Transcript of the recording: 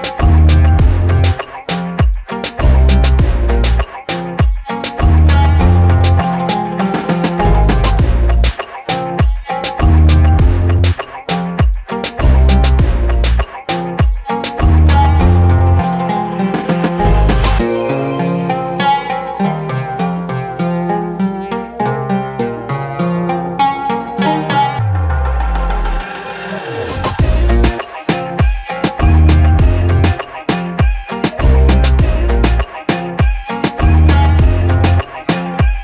(no speech)